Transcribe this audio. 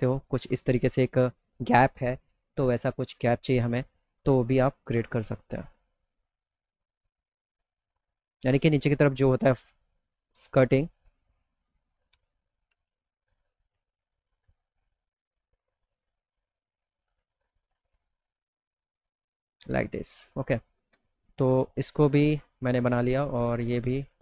सकते हो कुछ इस तरीके से एक गैप है, तो वैसा कुछ गैप चाहिए हमें, तो भी आप क्रिएट कर सकते हैं। यानी कि नीचे की तरफ जो होता है स्कर्टिंग, लाइक दिस। ओके, तो इसको भी मैंने बना लिया और ये भी